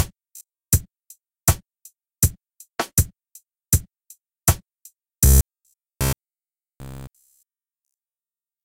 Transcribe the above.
(no speech)